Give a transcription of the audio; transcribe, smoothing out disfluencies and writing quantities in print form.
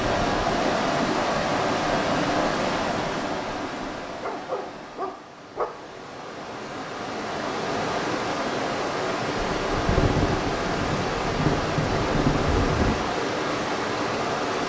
(no speech)